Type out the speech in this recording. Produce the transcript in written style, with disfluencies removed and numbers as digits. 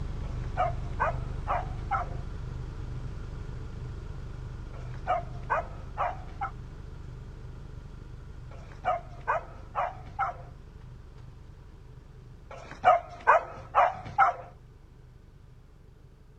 (no speech)